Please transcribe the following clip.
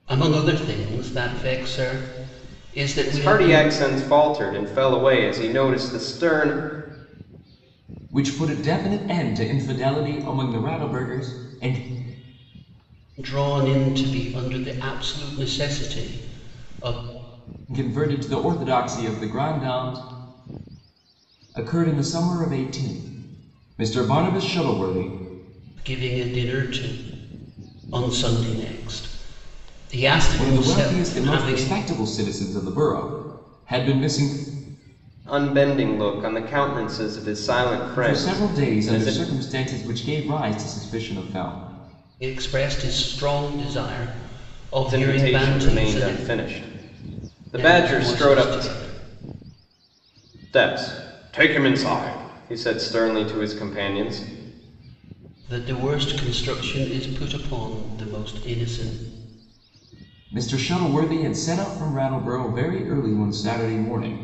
Among other things, that vex her is that his hearty accents faltered and fell away as he noticed the stern... which put a definite end to infidelity among the Rattleburgers, and drawn in to be under the absolute necessity of converted to the orthodoxy of the Grand Dames, occurred in the summer of 18. Mr. Barnabas Shuttleworthy giving a dinner to on Sunday next. He asked one of the wealthiest and most respectable citizens of the borough had been missing. Unbending look on the countenances of his silent friends. For several days under circumstances which gave rise to suspicion of foul. He expressed his strong desire of hearing banties remained unfinished. The Badger strode up the steps. "Take him inside," he said sternly to his companions. That the worst construction is put upon the most innocent. Mr. Shuttleworthy had set out from Rattleborough very early one Saturday morning,